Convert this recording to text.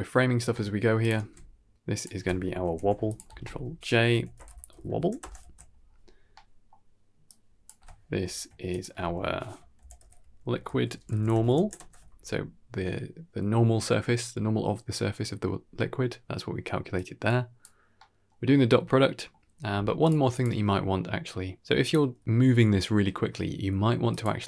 We're framing stuff as we go here. This is going to be our wobble. Control J, wobble. This is our liquid normal. So the normal surface, the normal of the surface of the liquid, that's what we calculated there. We're doing the dot product, but one more thing that you might want actually. So if you're moving this really quickly, you might want to actually